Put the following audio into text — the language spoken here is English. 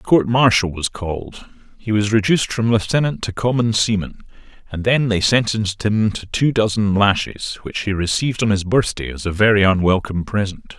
Court-martial was called. He was reduced from lieutenant to common seaman, and then they sentenced him to 24 lashes, which he received on his birthday as a very unwelcome present.